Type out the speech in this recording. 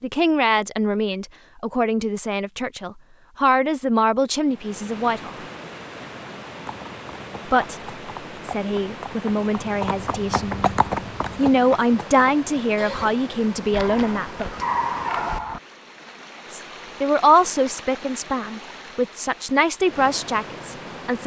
The king read and remained, according to the saying of Churchill, hard as the marble chimney-pieces of Whitehall. "But," said he, with a momentary hesitation, "you know I'm dying to hear of how you came to be alone in that boat." They were all so spick and span, with such nicely brushed jackets, and